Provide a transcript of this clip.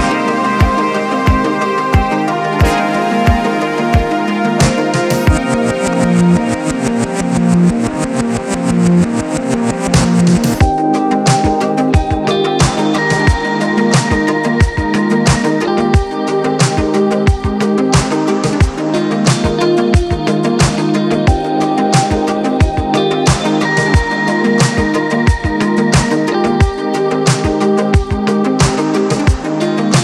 (no speech)